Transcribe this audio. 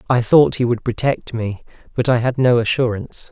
I thought he would protect me, but I had no assurance.